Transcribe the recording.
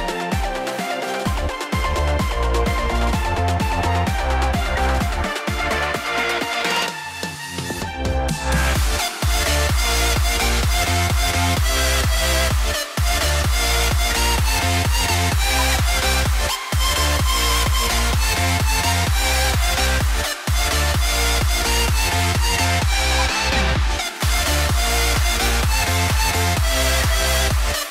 (no speech)